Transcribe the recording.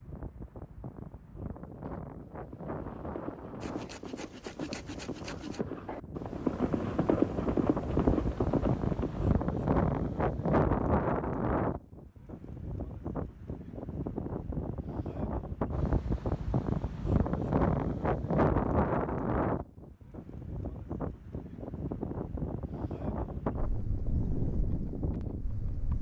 (no speech)